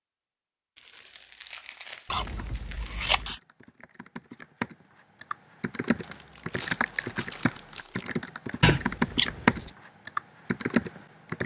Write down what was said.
(no speech)